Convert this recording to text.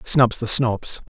Snubs the snobs.